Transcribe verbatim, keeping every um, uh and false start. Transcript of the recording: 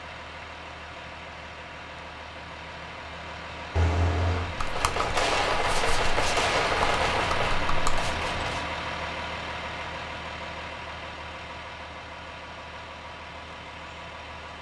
(no speech)